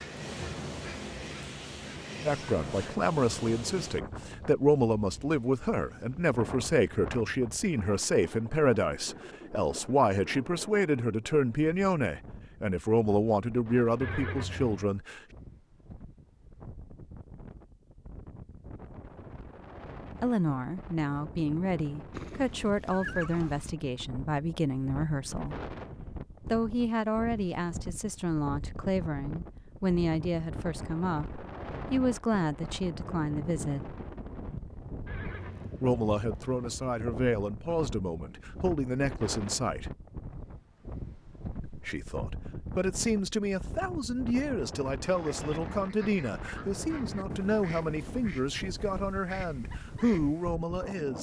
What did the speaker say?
Background by clamorously insisting that Romola must live with her and never forsake her till she had seen her safe in paradise. Else why had she persuaded her to turn Piagnone? And if Romola wanted to rear other people's children, Eleanor, now being ready, cut short all further investigation by beginning the rehearsal. Though he had already asked his sister-in-law to Clavering when the idea had first come up, he was glad that she had declined the visit. Romola had thrown aside her veil and paused a moment, holding the necklace in sight. She thought, but it seems to me 1,000 years till I tell this little contadina, who seems not to know how many fingers she's got on her hand, who Romola is.